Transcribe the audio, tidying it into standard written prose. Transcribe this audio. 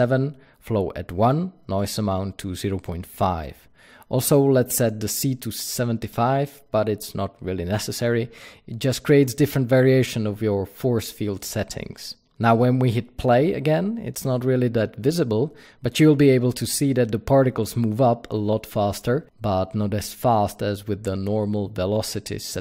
7, flow at 1, noise amount to 0.5. Also, let's set the C to 75, but it's not really necessary. It just creates different variation of your force field settings. Now, when we hit play again, it's not really that visible, but you'll be able to see that the particles move up a lot faster, but not as fast as with the normal velocity setting.